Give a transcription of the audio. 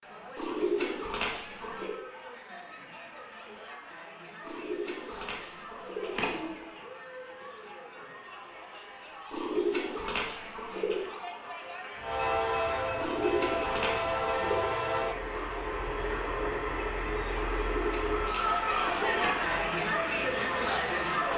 (no speech)